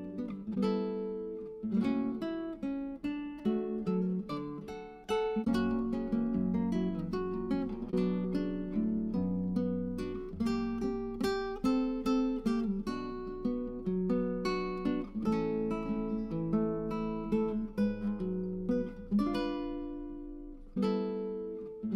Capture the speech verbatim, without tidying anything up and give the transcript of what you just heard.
(no speech)